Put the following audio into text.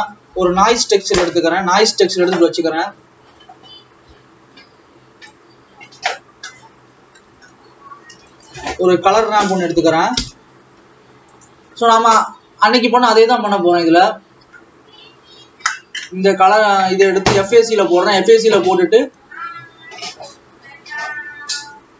ஒரு noise texture எடுத்துக்கிறேன். Noise texture எடுத்து வச்சுக்கிறேன். ஒரு கலர் ரேம்ப் ஒன்று எடுத்துக்கிறேன். ஸோ நம்ம அன்னைக்கு பண்ண அதே தான் பண்ண போறோம். இதுல இந்த கலர் இதை எடுத்து FACல போடுறேன். FACல போட்டுட்டு